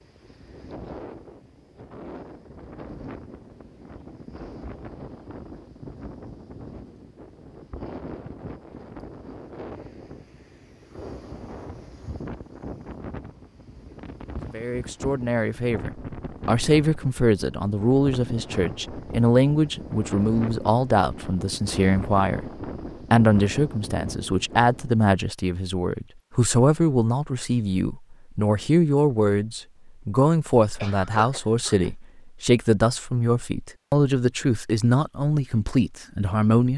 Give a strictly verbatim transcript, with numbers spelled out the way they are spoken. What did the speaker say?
Very extraordinary favor. Our Savior confers it on the rulers of his church in a language which removes all doubt from the sincere inquirer, and under circumstances which add to the majesty of his word. Whosoever will not receive you, nor hear your words, going forth from that house or city, shake the dust from your feet. Knowledge of the truth is not only complete and harmonious,